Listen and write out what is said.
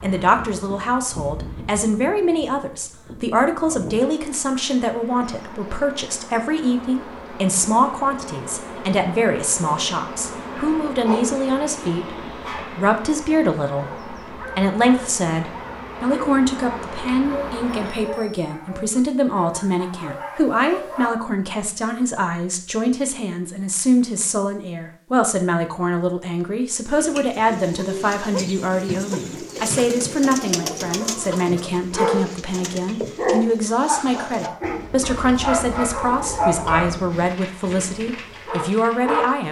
In the doctor's little household, as in very many others, the articles of daily consumption that were wanted were purchased every evening in small quantities and at various small shops. Who moved uneasily on his feet, rubbed his beard a little, and at length said, Malicorne took up the pen, ink, and paper again, and presented them all to Manikam, who eyed Malicorne, cast down his eyes, joined his hands, and assumed his sullen air. Well, said Malicorne, a little angry, suppose it were to add them to the 500 you already owe me. I say it is for nothing, my friend, said Manikam, taking up the pen again, and you exhaust my credit. Mr. Cruncher, said Miss Pross, whose eyes were red with felicity, if you are ready, I am.